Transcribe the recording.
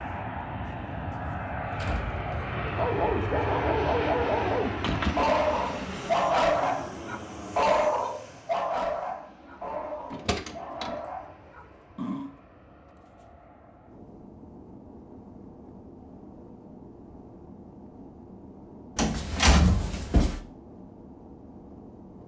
(no speech)